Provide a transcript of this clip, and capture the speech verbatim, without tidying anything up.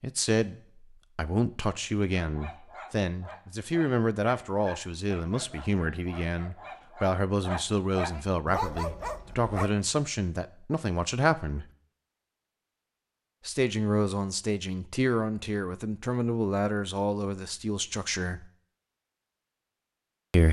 It said, "I won't touch you again." Then, as if he remembered that after all she was ill and must be humoured, he began, while her bosom still rose and fell rapidly, to talk with an assumption that nothing much had happened. Staging rows on staging, tier on tier, with interminable ladders all over the steel structure. Here,